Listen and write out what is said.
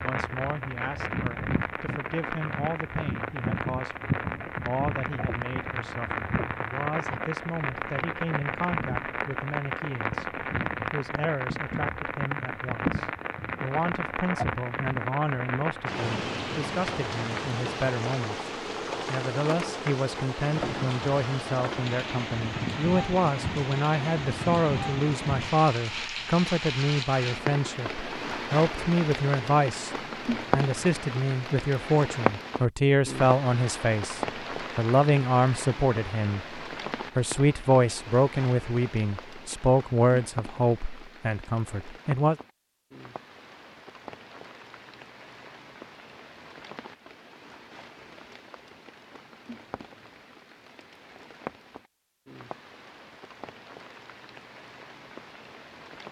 Once more he asked her to forgive him all the pain he had caused her, all that he had made her suffer. It was at this moment that he came in contact with the Manichaeans, whose errors attracted him at once. The want of principle and of honor in most of them disgusted him in his better moments. Nevertheless, he was content to enjoy himself in their company. You it was who, when I had the sorrow to lose my father, comforted me by your friendship, helped me with your advice, and assisted me with your fortune. Her tears fell on his face. Her loving arms supported him. Her sweet voice, broken with weeping, spoke words of hope and comfort. It was